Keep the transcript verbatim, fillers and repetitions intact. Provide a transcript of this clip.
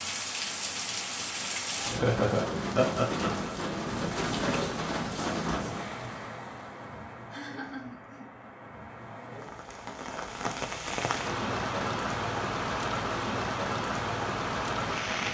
(no speech)